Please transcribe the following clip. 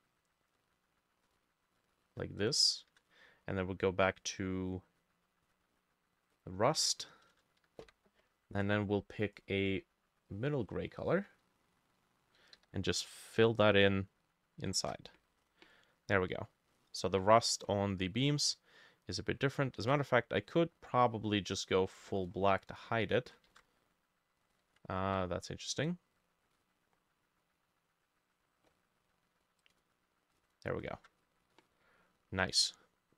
like this. And then we'll go back to the rust. And then we'll pick a middle gray color and just fill that in inside. There we go. So the rust on the beams is a bit different. As a matter of fact, I could probably just go full black to hide it. That's interesting. There we go. Nice.